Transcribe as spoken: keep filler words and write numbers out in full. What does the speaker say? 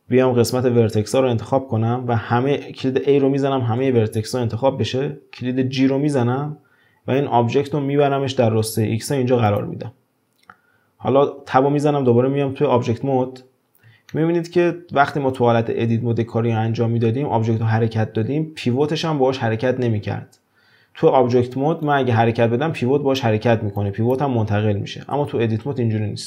بیام قسمت ورتکس ها رو انتخاب کنم و همه کلید A رو میزنم همه ورتکس ها انتخاب بشه، کلید G رو میزنم و این آبجکت رو میبرمش در راسته X ها اینجا قرار میدم. حالا تب رو میزنم دوباره میام توی آبجکت مود. میبینید که وقتی ما تو حالت ادیت مود کاری انجام میدادیم، آبجکت رو حرکت دادیم، پیوتش هم باهاش حرکت نمیکرد. تو آبجکت مود من اگه حرکت بدم پیوت باهاش حرکت میکنه، پیوت هم منتقل میشه، اما تو ادیت مود اینجوری نیست.